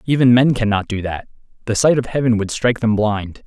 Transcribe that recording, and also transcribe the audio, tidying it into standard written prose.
Even men cannot do that. The sight of heaven would strike them blind.